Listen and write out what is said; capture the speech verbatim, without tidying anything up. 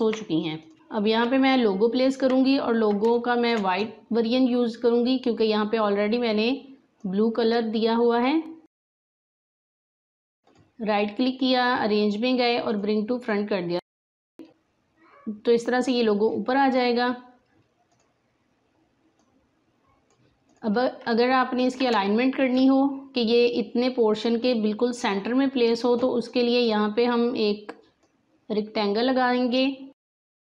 हो चुकी हैं। अब यहाँ पे मैं लोगो प्लेस करूँगी और लोगो का मैं वाइट वेरिएंट यूज़ करूँगी क्योंकि यहाँ पे ऑलरेडी मैंने ब्लू कलर दिया हुआ है। राइट क्लिक किया, अरेंज में गए और ब्रिंग टू फ्रंट कर दिया, तो इस तरह से ये लोगो ऊपर आ जाएगा। अब अगर आपने इसकी अलाइनमेंट करनी हो कि ये इतने पोर्शन के बिल्कुल सेंटर में प्लेस हो, तो उसके लिए यहाँ पे हम एक रेक्टेंगल लगाएंगे